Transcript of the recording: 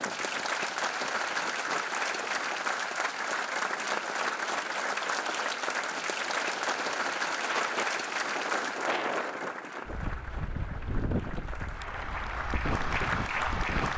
(no speech)